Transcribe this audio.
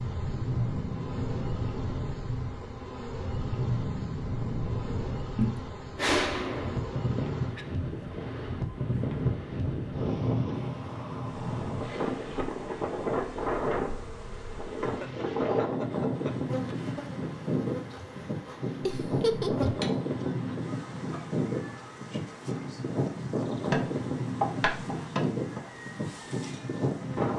(no speech)